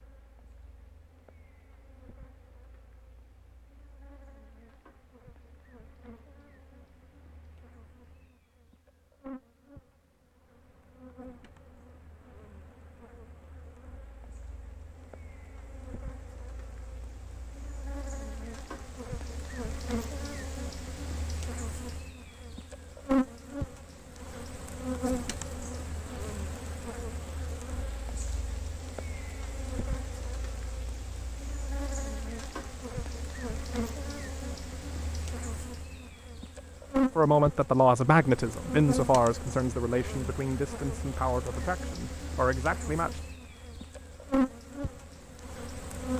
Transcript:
For a moment that the laws of magnetism, insofar as concerns the relation between distance and power of attraction, are exactly matched.